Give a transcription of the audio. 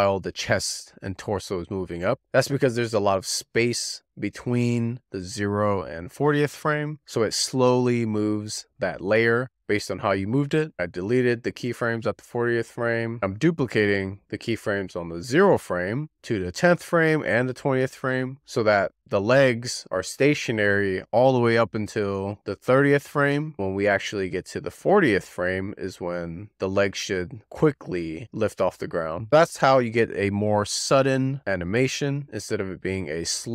while the chest and torso is moving up. That's because there's a lot of space between the 0 and 40th frame, so it slowly moves that layer based on how you moved it. I deleted the keyframes at the 40th frame. I'm duplicating the keyframes on the 0 frame to the 10th frame and the 20th frame so that the legs are stationary all the way up until the 30th frame. When we actually get to the 40th frame is when the legs should quickly lift off the ground. That's how you get a more sudden animation instead of it being a slow